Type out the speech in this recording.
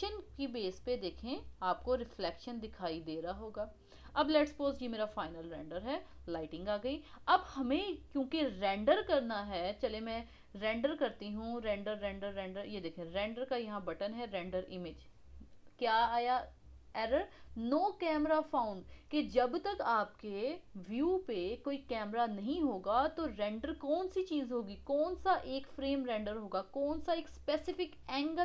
की बेस पे देखें आपको रिफ्लेक्शन दिखाई दे रहा होगा। अब लेट्स सपोज ये मेरा फाइनल रेंडर है, लाइटिंग आ गई। अब हमें क्योंकि रेंडर करना है, चले मैं रेंडर करती हूँ, रेंडर, ये देखें रेंडर का यहाँ बटन है, रेंडर इमेज। क्या आया एरर, नो कैमरा फाउंड, कि जब तक आपके व्यू पे कोई कैमरा नहीं होगा तो रेंडर कौन सी चीज़ होगी, कौन सा एक फ्रेम रेंडर होगा, कौन सा एक स्पेसिफिक एंगल